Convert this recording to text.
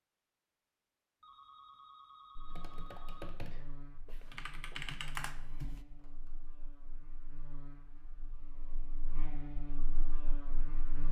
(no speech)